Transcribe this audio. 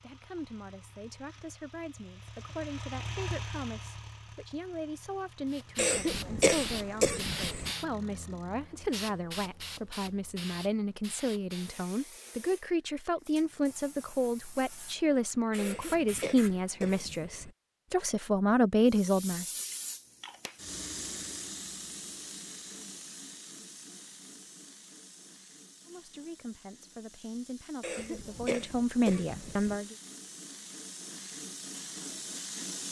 had come to modestly to act as her bridesmaids, according to that favorite promise which young ladies so often make to each other, and so very often break. Well, Miss Laura, 'tis rather wet, replied Mrs. Madden in a conciliating tone. The good creature felt the influence of the cold, wet, cheerless morning quite as keenly as her mistress. Joseph Wilmot obeyed his old master. Almost a recompense for the pains and penalties of the voyage home from India.